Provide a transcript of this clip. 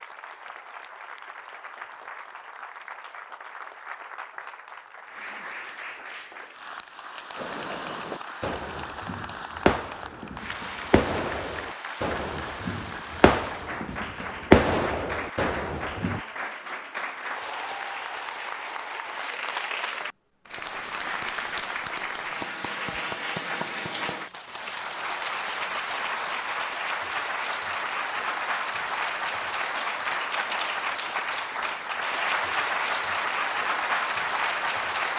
(no speech)